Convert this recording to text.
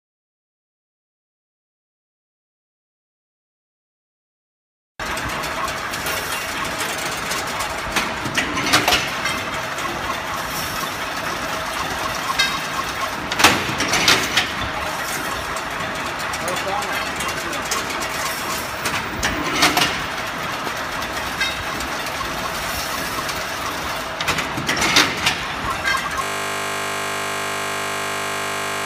(no speech)